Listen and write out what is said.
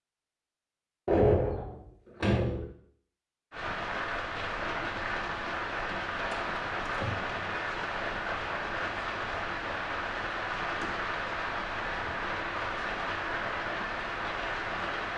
(no speech)